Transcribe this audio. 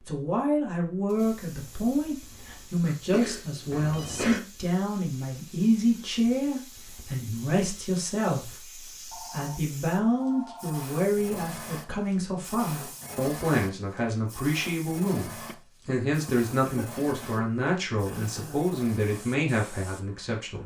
So while I work at the point, you may just as well sit down in my easy chair and rest yourself. I'd be bound you're weary after coming so far. All Blanchenough has an appreciable mood, and hence there is nothing forced or unnatural in supposing that it may have had an exceptional